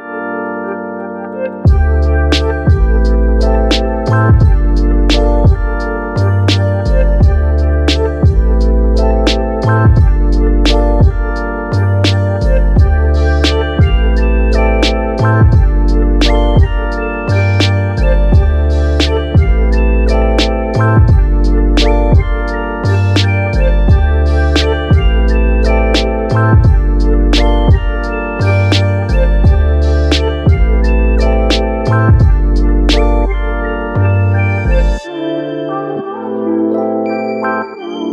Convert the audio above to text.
(no speech)